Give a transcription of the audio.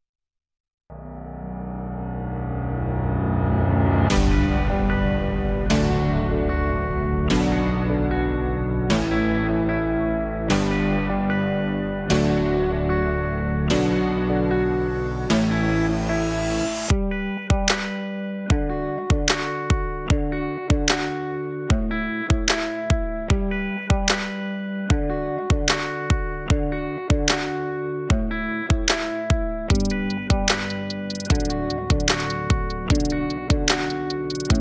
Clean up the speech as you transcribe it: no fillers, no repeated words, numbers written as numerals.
(no speech)